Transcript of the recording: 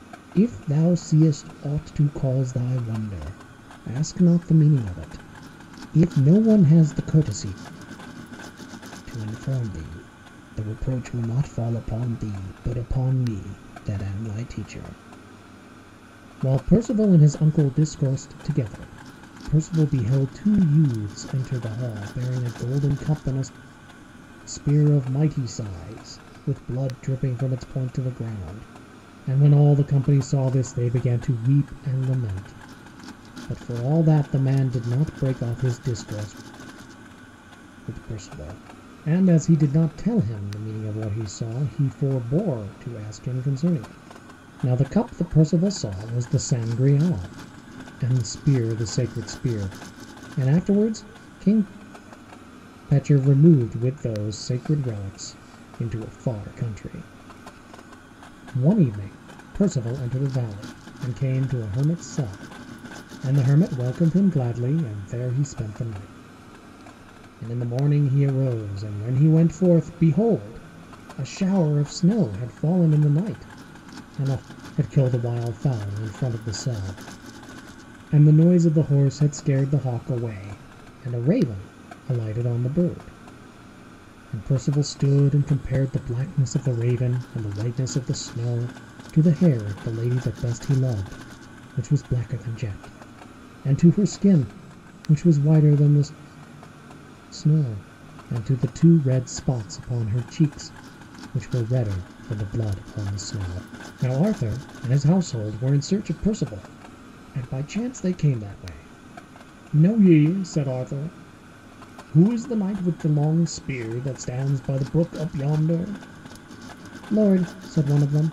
If thou seest aught to cause thy wonder, ask not the meaning of it, if no one has the courtesy to inform thee. The reproach will not fall upon thee, but upon me, that am thy teacher. While Percival and his uncle discoursed together, Percival beheld 2 youths enter the hall, bearing a golden cup and a spear of mighty size, with blood dripping from its point to the ground. And when all the company saw this, they began to weep and lament. But for all that, the man did not break off his discourse with Percival. And as he did not tell him the meaning of what he saw, he forbore to ask him concerning it. Now the cup that Percival saw was the Sangreal, and the spear the sacred spear. And afterwards King Pecheur removed with those sacred relics into a far country. One evening Percival entered a valley, and came to a hermit's cell, and the hermit welcomed him gladly, and there he spent the night. And in the morning he arose, and when he went forth, behold, a shower of snow had fallen in the night, and had killed a wild fowl in front of the cell. And the noise of the horse had scared the hawk away, and a raven alighted on the bird. And Percival stood and compared the blackness of the raven and the whiteness of the snow to the hair of the lady that best he loved, which was blacker than jet, and to her skin, which was whiter than the snow, and to the 2 red spots upon her cheeks, which were redder than the blood upon the snow. Now Arthur and his household were in search of Percival, and by chance they came that way. "Know ye," said Arthur, "who is the knight with the long spear that stands by the brook up yonder?" "Lord," said one of them,